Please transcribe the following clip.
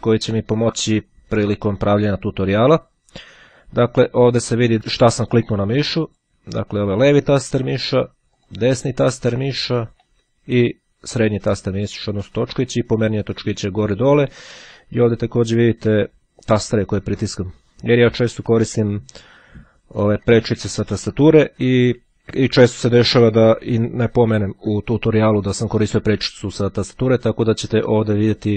koji će mi pomoći prilikom pravljenja tutoriala. Dakle, ovdje se vidi šta sam kliknuo na mišu. Dakle, ovo je levi taster miša, desni taster miša i srednji taster miša, odnosno točkići i pomeranje točkiće gore dole. I ovdje također vidite tastere koje pritiskam. Jer ja često koristim ove prečice sa tastature i često se dešava da i ne pomenem u tutorialu da sam koristio prečicu sa tastature, tako da ćete ovdje vidjeti